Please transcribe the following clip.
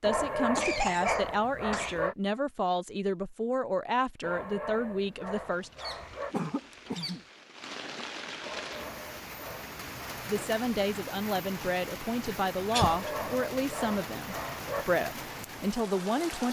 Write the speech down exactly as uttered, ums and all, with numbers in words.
Thus it comes to pass that our Easter never falls either before or after the third week of the first. The seven days of unleavened bread appointed by the law, or at least some of them, bread, until the one and twenty